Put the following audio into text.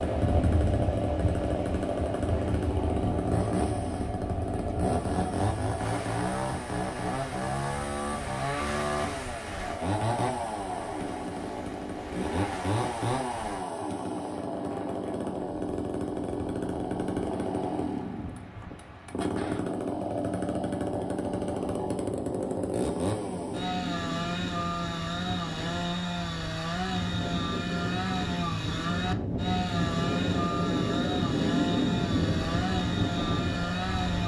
(no speech)